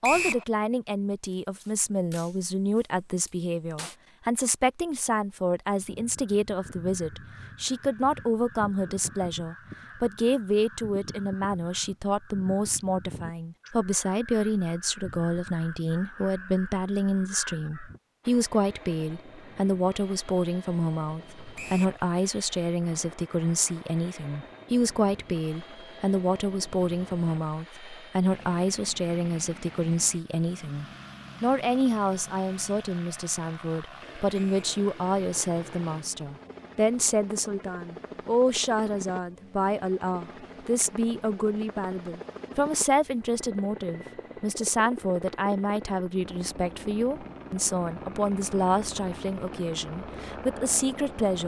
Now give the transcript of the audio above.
All the declining enmity of Miss Milner was renewed at this behavior, and suspecting Sandford as the instigator of the visit, she could not overcome her displeasure, but gave way to it in a manner she thought the most mortifying. For beside Beary Ned stood a girl of 19 who had been paddling in the stream. She was quite pale, and the water was pouring from her mouth, and her eyes were staring as if they couldn't see anything. She was quite pale, and the water was pouring from her mouth, and her eyes were staring as if they couldn't see anything. Nor any house, I am certain, Mr. Sandford, but in which you are yourself the master. Then said the Sultan, O Shahrazad, by Allah, this be a goodly parable. From a self-interested motive, Mr. Sandford, that I might have a greater respect for you, and so on, upon this last trifling occasion, with a secret pleasure